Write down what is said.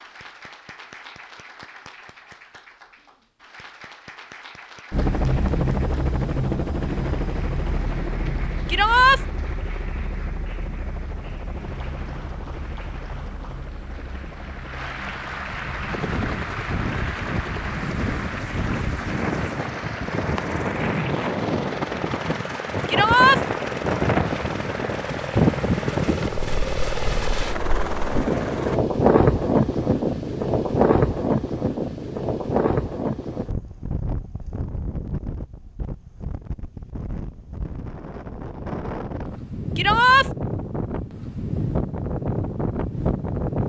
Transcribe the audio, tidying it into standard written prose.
Get off! Get off! Get off!